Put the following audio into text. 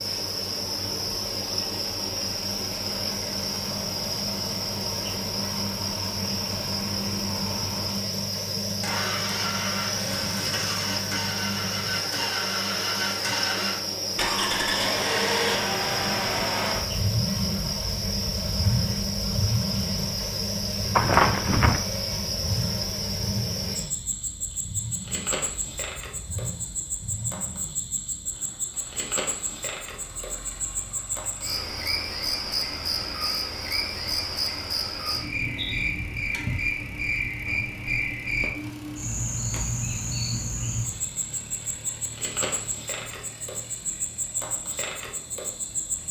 (no speech)